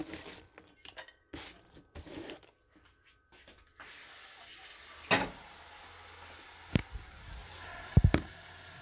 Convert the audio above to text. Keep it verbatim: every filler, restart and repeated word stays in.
(no speech)